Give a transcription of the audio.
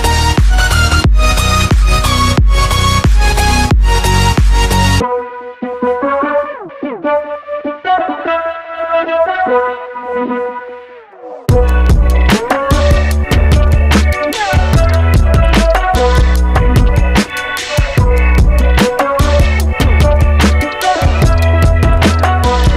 (no speech)